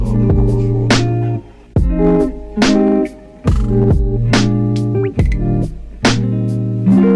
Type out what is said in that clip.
(no speech)